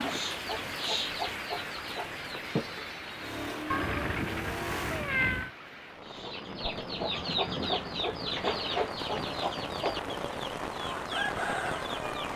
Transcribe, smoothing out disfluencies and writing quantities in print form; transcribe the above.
(no speech)